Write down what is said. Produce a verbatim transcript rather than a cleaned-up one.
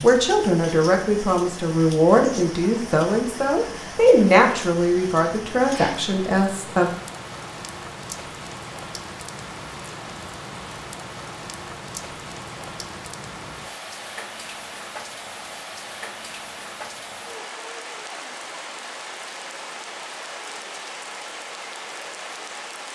Where children are directly promised a reward if they do so and so, they naturally regard the transaction as a